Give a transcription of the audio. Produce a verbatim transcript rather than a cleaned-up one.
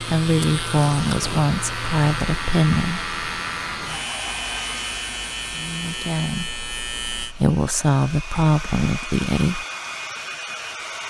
Every reform was once a private opinion. And again, it will solve the problem of the ape.